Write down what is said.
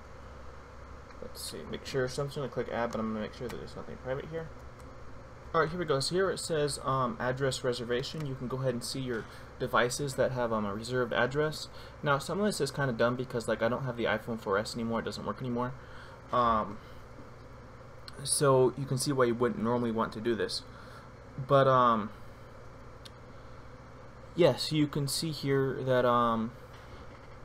Let's see, make sure, so I'm just going to click add, but I'm going to make sure that there's nothing private here. Alright, here we go. So here it says address reservation. You can go ahead and see your devices that have a reserved address. Now some of this is kind of dumb because like I don't have the iPhone 4S anymore, it doesn't work anymore. So you can see why you wouldn't normally want to do this. But yes, you can see here that